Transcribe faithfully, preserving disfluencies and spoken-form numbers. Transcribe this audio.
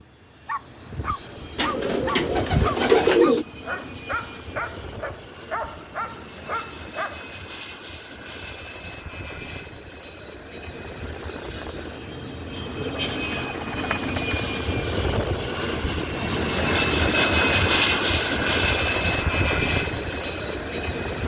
(no speech)